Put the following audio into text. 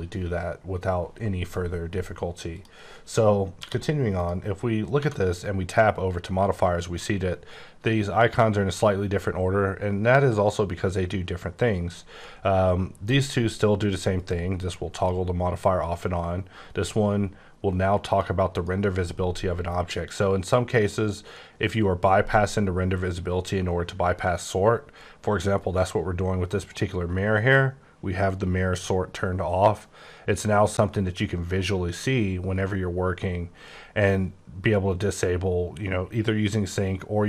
do that without any further difficulty. So continuing on, if we look at this and we tap over to modifiers, we see that these icons are in a slightly different order, and that is also because they do different things. These two still do the same thing. This will toggle the modifier off and on. This one will now talk about the render visibility of an object. So in some cases, if you are bypassing the render visibility in order to bypass sort, for example, that's what we're doing with this particular mirror here. We have the mirror sort turned off. It's now something that you can visually see whenever you're working and be able to disable, either using sync or